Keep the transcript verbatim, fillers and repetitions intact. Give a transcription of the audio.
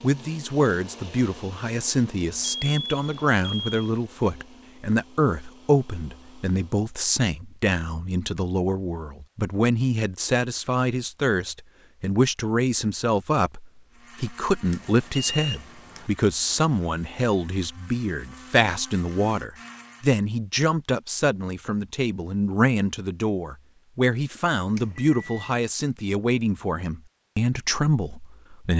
With these words the beautiful Hyacinthia stamped on the ground with her little foot, and the earth opened, and they both sank down into the lower world. But when he had satisfied his thirst, and wished to raise himself up, he couldn't lift his head, because some one held his beard fast in the water. Then he jumped up suddenly from the table and ran to the door, where he found the beautiful Hyacinthia waiting for him. He began to tremble, and